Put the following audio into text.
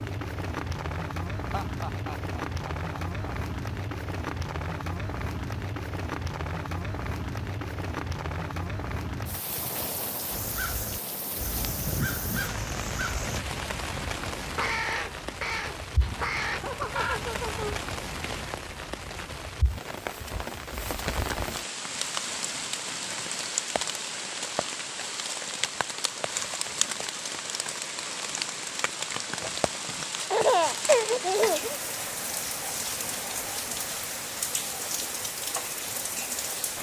(no speech)